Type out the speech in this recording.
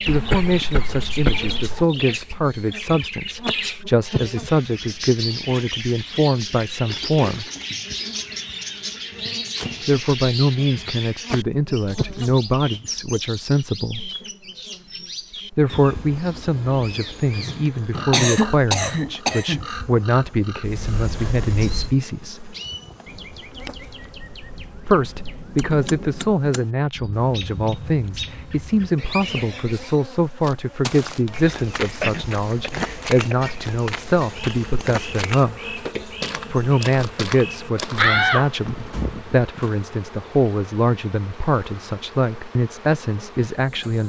To the formation of such images the soul gives part of its substance, just as a subject is given in order to be informed by some form. Therefore by no means can its through the intellect know bodies which are sensible. Therefore we have some knowledge of things even before we acquire knowledge, which would not be the case unless we had innate species. First, because if the soul has a natural knowledge of all things, it seems impossible for the soul so far to forget the existence of such knowledge as not to know itself to be possessed thereof. For no man forgets what he knows naturally, that for instance the whole is larger than the part and such like, and its essence is actually